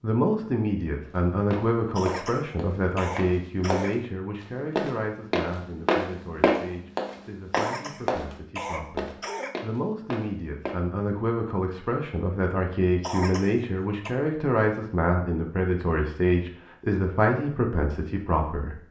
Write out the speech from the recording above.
The most immediate and unequivocal expression of that archaic human nature which characterizes math in the predatory stage is the fighting propensity proper. The most immediate and unequivocal expression of that archaic human nature which characterizes math in the predatory stage is the fighting propensity proper.